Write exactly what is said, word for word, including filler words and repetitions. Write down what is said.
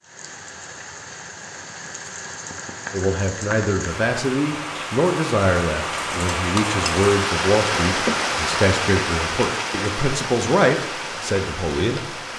He will have neither capacity nor desire left when he reaches words of Wall Street and skyscraper report. "Your principle's right," said Napoleon.